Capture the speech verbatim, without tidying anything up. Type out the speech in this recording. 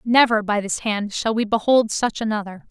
Never by this hand shall we behold such another.